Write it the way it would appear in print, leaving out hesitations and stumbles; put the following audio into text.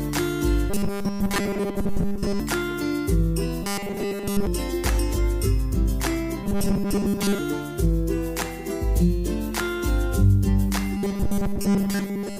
(no speech)